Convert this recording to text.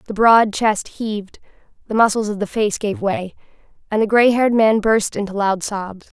The broad chest heaved, the muscles of the face gave way, and the gray-haired man burst into loud sobs.